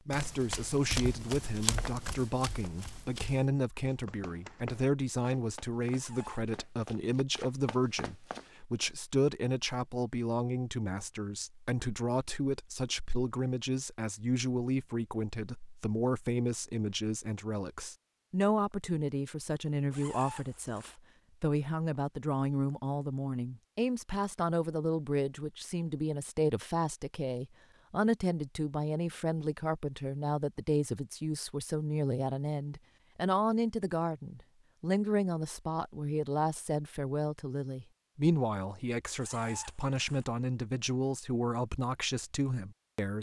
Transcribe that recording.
Masters associated with him Dr. Bocking, a canon of Canterbury, and their design was to raise the credit of an image of the Virgin, which stood in a chapel belonging to Masters, and to draw to it such pilgrimages as usually frequented the more famous images and relics. No opportunity for such an interview offered itself, though he hung about the drawing room all the morning. Ames passed on over the little bridge, which seemed to be in a state of fast decay, unattended to by any friendly carpenter now that the days of its use were so nearly at an end, and on into the garden, lingering on the spot where he had last said farewell to Lily. Meanwhile, he exercised punishment on individuals who were obnoxious to him.